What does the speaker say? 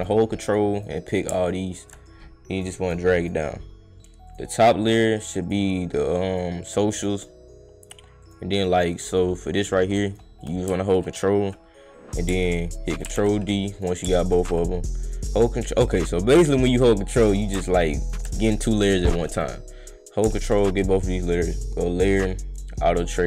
hold control and pick all these. You just want to drag it down. The top layer should be the socials, and then like so for this right here, you just want to hold control and then hit Control D once you got both of them. Hold control. Okay, so basically when you hold control, you just like getting 2 layers at one time. Hold control, get both of these layers. Go layer, auto trace.